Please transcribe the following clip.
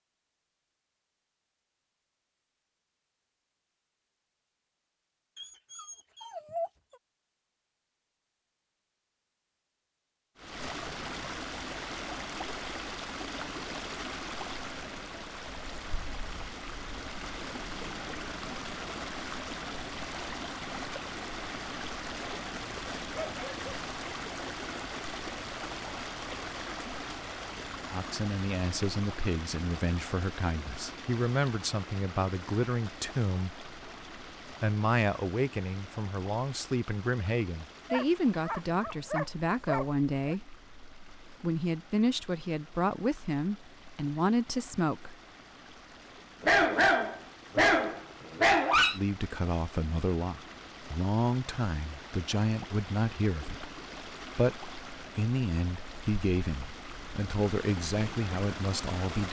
Oxen and the asses and the pigs in revenge for her kindness. He remembered something about a glittering tomb and Maya awakening from her long sleep in Grimhagen. They even got the doctor some tobacco one day when he had finished what he had brought with him and wanted to smoke. Leave to cut off another lock. A long time the giant would not hear of it. But in the end he gave in and told her exactly how it must all be done.